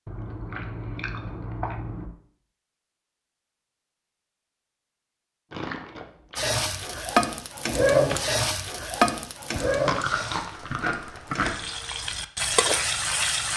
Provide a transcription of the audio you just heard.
(no speech)